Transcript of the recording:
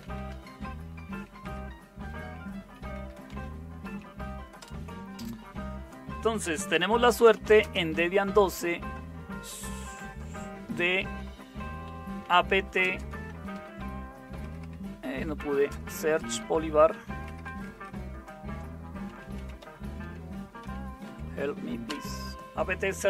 Entonces tenemos la suerte en Debian 12 de apt, no pude, search polybar, help me please, apt search